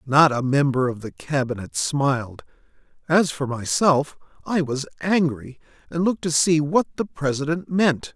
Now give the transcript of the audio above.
Not a member of the cabinet smiled. As for myself, I was angry and looked to see what the president meant.